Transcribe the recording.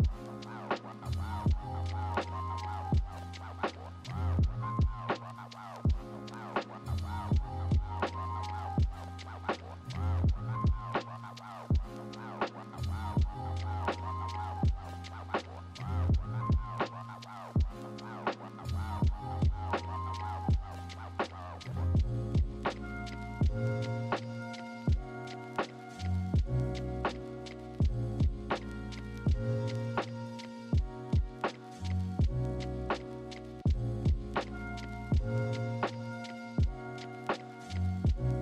(no speech)